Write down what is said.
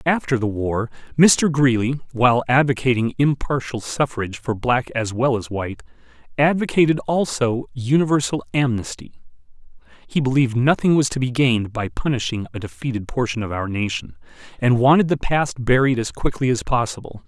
After the war, Mr. Greeley, while advocating impartial suffrage for black as well as white, advocated also universal amnesty. He believed nothing was to be gained by punishing a defeated portion of our nation, and wanted the past buried as quickly as possible.